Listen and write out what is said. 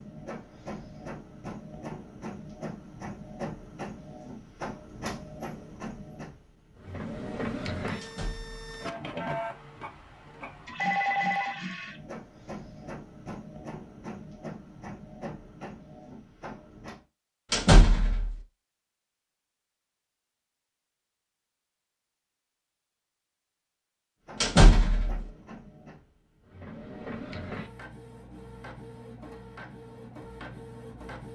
(no speech)